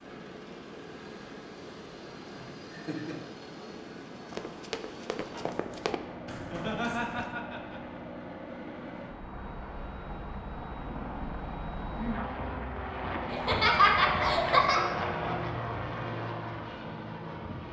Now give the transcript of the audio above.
(no speech)